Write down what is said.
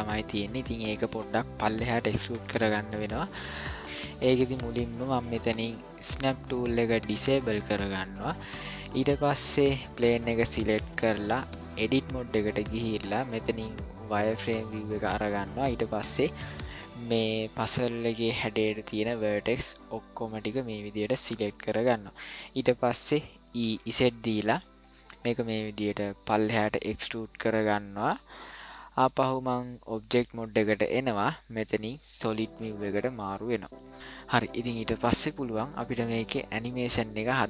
තමයි තියෙන්නේ. ඉතින් ඒක පොඩ්ඩක් පල්ලෙහාට එක්ස්ට්‍රූඩ් කරගන්න වෙනවා. ඒකෙදි මුලින්ම මම මෙතනින් ස්නැප් ටූල් එක ඩිසේබල් කරගන්නවා. ඊට පස්සේ ප්ලේන් එක සිලෙක්ට් කරලා එඩිට් මොඩ් එකට ගිහිල්ලා මෙතනින් වයර්ෆ්‍රේම් view එක අරගන්නවා. ඊට පස්සේ මේ පසල් එකේ හැඩයට තියෙන vertex ඔක්කොම ටික මේ විදියට සිලෙක්ට් කරගන්නවා. ඊට පස්සේ EZ දීලා මේක මේ විදියට පල්ලෙහාට එක්ස්ට්‍රූඩ් කරගන්නවා. ආපහු මං ඔබ්ජෙක්ට් මොඩ් එකට එනවා. මෙතනින් solid view එකට මාරු වෙනවා. හරි. ඉතින් ඊට පස්සේ පුළුවන් අපිට මේකේ ඇනිමේෂන් එක